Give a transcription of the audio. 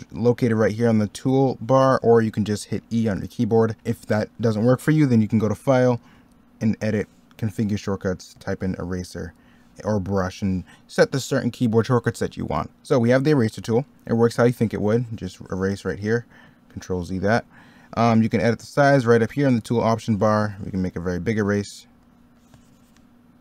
located right here on the toolbar, or you can just hit E on your keyboard. If that doesn't work for you, then you can go to File and Edit, Configure Shortcuts, type in Eraser or Brush, and set the certain keyboard shortcuts that you want. So we have the eraser tool. It works how you think it would. Just erase right here. Control Z that. You can edit the size right up here in the tool option bar. We can make a very big erase.